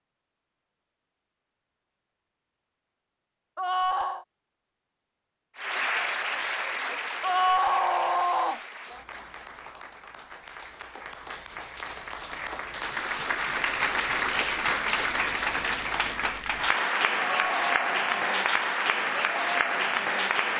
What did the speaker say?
Oh! Oh!